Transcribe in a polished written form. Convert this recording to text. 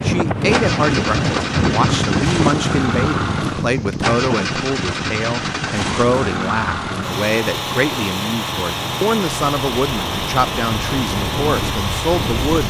She ate a hearty breakfast, watched the wee munchkin baby, played with Toto and pulled his tail, and crowed and laughed in a way that greatly amused Dorothy. Born the son of a woodman who chopped down trees in the forest and sold the wood